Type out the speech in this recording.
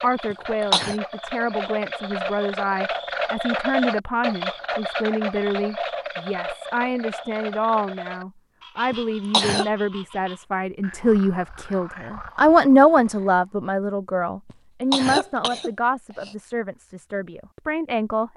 Arthur quailed beneath the terrible glance of his brother's eye as he turned it upon him, exclaiming bitterly, "Yes, I understand it all now. I believe you will never be satisfied until you have killed her." "I want no one to love but my little girl, and you must not let the gossip of the servants disturb you." Sprained ankle